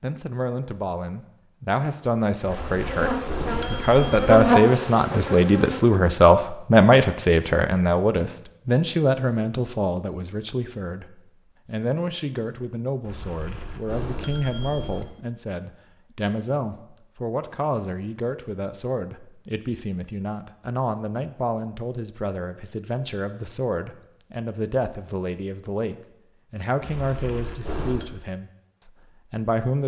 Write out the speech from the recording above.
Then said Merlin to Balin, Thou hast done thyself great hurt, because that thou savest not this lady that slew herself, that might have saved her, an thou wouldest. Then she let her mantle fall that was richly furred, and then was she girt with a noble sword, whereof the king had marvel, and said, Damosel, for what cause are ye girt with that sword? It beseemeth you not. Anon the knight Balin told his brother of his adventure of the sword, and of the death of the Lady of the Lake, and how King Arthur was displeased with him, and by whom the